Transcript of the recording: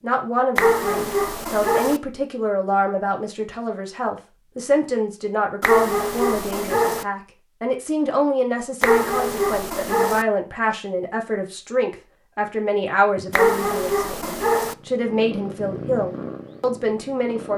Not one of the three felt any particular alarm about Mr. Tulliver's health. The symptoms did not recall his former dangerous attack, and it seemed only a necessary consequence that his violent passion and effort of strength, after many hours of unusual excitement, should have made him feel ill. It's been too many for